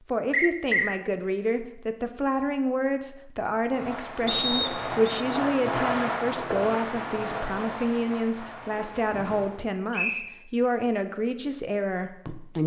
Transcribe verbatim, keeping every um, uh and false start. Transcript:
For if you think, my good reader, that the flattering words, the ardent expressions, which usually attend the first go-off of these promising unions last out a whole ten months, you are in egregious error.